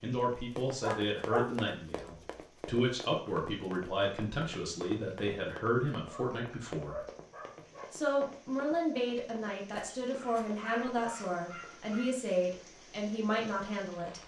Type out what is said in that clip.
Indoor people said they had heard the nightingale, to which outdoor people replied contemptuously that they had heard him a fortnight before. So Merlin bade a knight that stood afore him handle that sword, and he essayed, and he might not handle it.